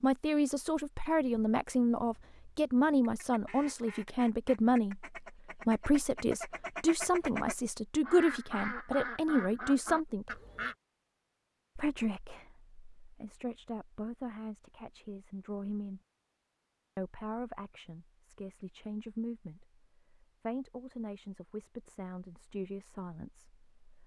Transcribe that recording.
My theory is a sort of parody on the maxim of, get money, my son, honestly if you can, but get money. My precept is, do something, my sister, do good if you can, but at any rate, do something. Frederick, and stretched out both her hands to catch his and draw him in. No power of action, scarcely change of movement, faint alternations of whispered sound and studious silence.